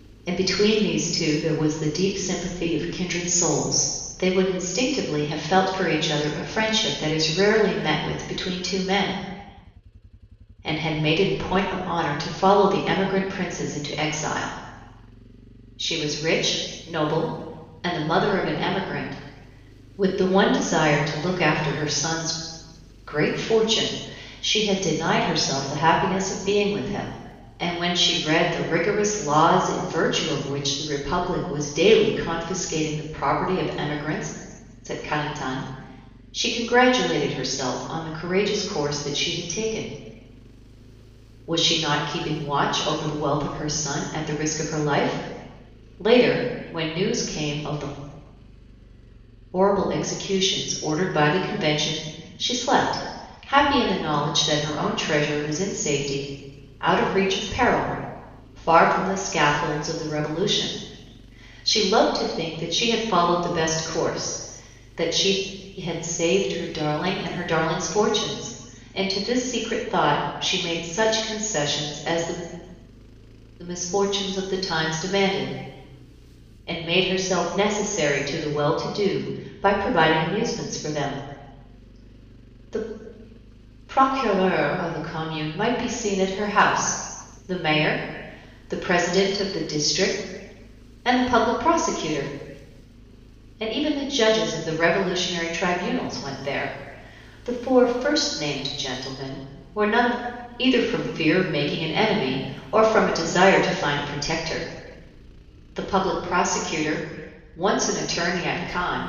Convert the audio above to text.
And between these two there was the deep sympathy of kindred souls. They would instinctively have felt for each other a friendship that is rarely met with between two men, and had made it a point of honor to follow the emigrant princess into exile. She was rich, noble, and the mother of an emigrant, with the one desire to look after her son's great fortune. She had denied herself the happiness of being with him, and when she read the rigorous laws in virtue of which the Republic was daily confiscating the property of emigrants, said Canetan, she congratulated herself on the courageous course that she had taken. Was she not keeping watch over the wealth of her son at the risk of her life? Later, when news came of the horrible executions ordered by the Convention, she slept, happy in the knowledge that her own treasure was in safety, out of reach of peril, far from the scaffolds of the Revolution. She loved to think that she had followed the best course, that she had saved her darling and her darling's fortunes, and to this secret thought she made such concessions as the misfortunes of the times demanded, and made herself necessary to the well-to-do by providing amusements for them. The procureur of the commune might be seen at her house, the mayor, the president of the district, and the public prosecutor, and even the judges of the revolutionary tribunals went there. The 4 first-named gentlemen were none either from fear of making an enemy or from a desire to find a protector. The public prosecutor, once an attorney at Caen,